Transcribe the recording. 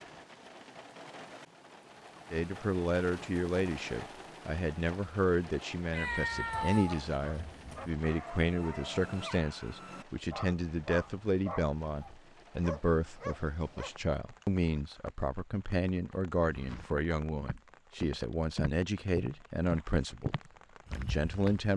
Date of her letter to your ladyship. I had never heard that she manifested any desire to be made acquainted with the circumstances which attended the death of Lady Belmont and the birth of her helpless child. Means a proper companion or guardian for a young woman. She is at once uneducated and unprincipled, ungentle in temper,